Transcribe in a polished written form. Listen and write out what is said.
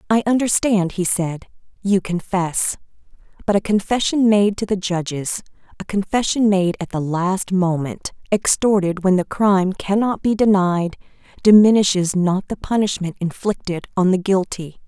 "I understand," he said. "You confess." But a confession made to the judges, a confession made at the last moment, extorted when the crime cannot be denied, diminishes not the punishment inflicted on the guilty.